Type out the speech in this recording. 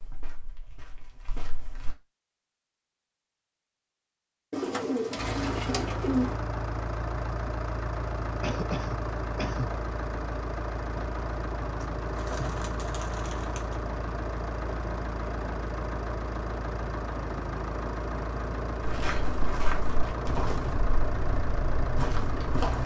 (no speech)